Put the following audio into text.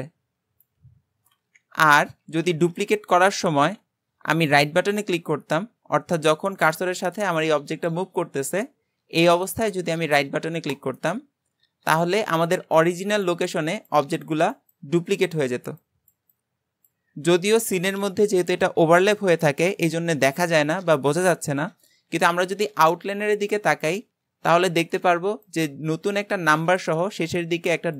আর যদি ডুপ্লিকেট করার সময় আমি রাইট বাটনে ক্লিক করতাম, অর্থাৎ যখন কার্সরের সাথে আমার এই অবজেক্টটা মুভ করতেছে এই অবস্থায় যদি আমি রাইট বাটনে ক্লিক করতাম তাহলে আমাদের অরিজিনাল লোকেশনে অবজেক্টগুলা ডুপ্লিকেট হয়ে যেত। যদিও সিনের মধ্যে যেহেতু এটা ওভারল্যাপ হয়ে থাকে এই জন্য দেখা যায় না বা বোঝা যাচ্ছে না, কিন্তু আমরা যদি আউটলাইনের দিকে তাকাই তাহলে দেখতে পারবো যে নতুন একটা নাম্বার সহ শেষের দিকে একটা